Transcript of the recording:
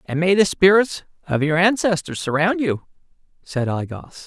and may the spirits of your ancestors surround you," said Aigos.